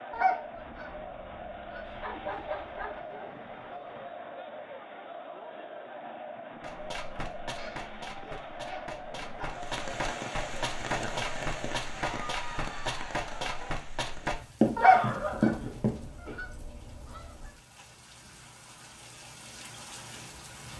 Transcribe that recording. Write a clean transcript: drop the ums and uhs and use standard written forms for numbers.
(no speech)